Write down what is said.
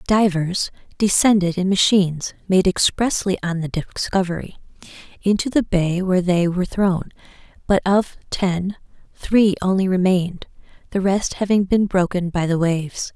Divers descended in machines made expressly on the Discovery into the bay where they were thrown, but of 10, 3 only remained, the rest having been broken by the waves.